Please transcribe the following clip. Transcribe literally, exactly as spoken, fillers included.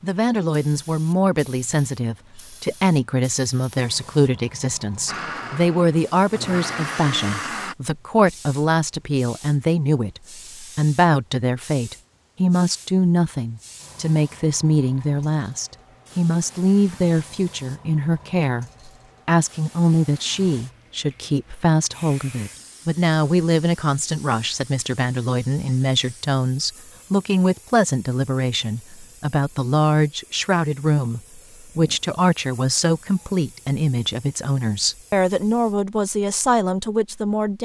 The van der Luydens were morbidly sensitive to any criticism of their secluded existence. They were the arbiters of fashion, the court of last appeal, and they knew it, and bowed to their fate. He must do nothing to make this meeting their last. He must leave their future in her care, asking only that she should keep fast hold of it. "But now we live in a constant rush," said Mister van der Luyden in measured tones, looking with pleasant deliberation about the large, shrouded room, which to Archer was so complete an image of its owners. "That Norwood was the asylum to which the more